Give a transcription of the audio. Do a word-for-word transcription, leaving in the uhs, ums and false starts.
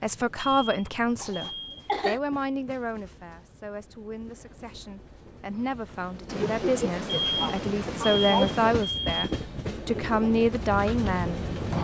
As for Carver and Counsellor, they were minding their own affairs so as to win the succession, and never found it in their business, at least so long as I was there, to come near the dying man.